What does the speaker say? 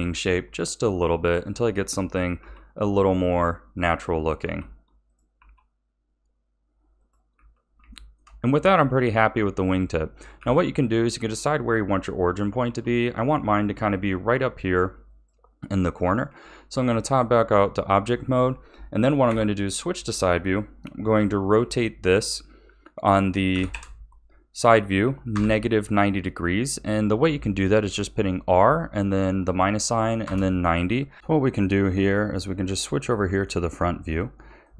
shape just a little bit until I get something a little more natural looking. And with that, I'm pretty happy with the wingtip. Now what you can do is you can decide where you want your origin point to be. I want mine to kind of be right up here in the corner. So I'm going to top back out to object mode. And then what I'm going to do is switch to side view. I'm going to rotate this on the side view -90 degrees, and the way you can do that is just hitting R and then the minus sign and then 90. What we can do here is we can just switch over here to the front view.